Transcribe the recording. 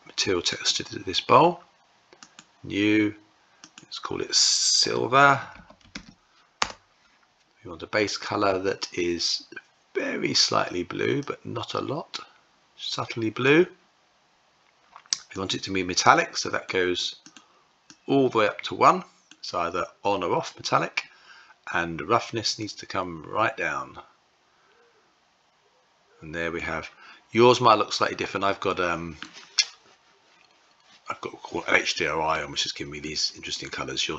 material texture to this bowl. New, let's call it silver. We want a base color that is very slightly blue, but not a lot, subtly blue. We want it to be metallic, so that goes all the way up to 1. It's either on or off metallic, and roughness needs to come right down. And there we have. Yours might look slightly different. I've got HDRI on, which is giving me these interesting colours.